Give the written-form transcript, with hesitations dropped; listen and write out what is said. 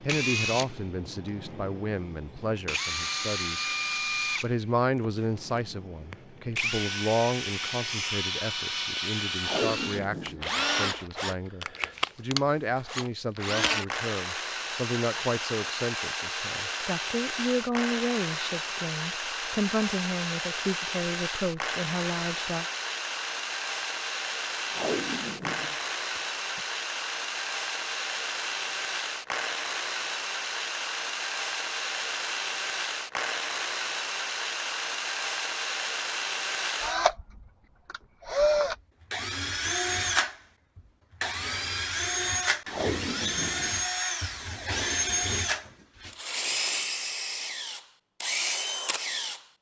Kennedy had often been seduced by whim and pleasure from his studies, but his mind was an incisive one, capable of long and concentrated efforts which ended in sharp reactions of sensuous languor. Would you mind asking me something else in return? Something not quite so eccentric this time. Doctor, you are going away, she exclaimed, confronting him with accusatory reproach in her large dark...